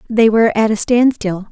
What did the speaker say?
They were at a standstill.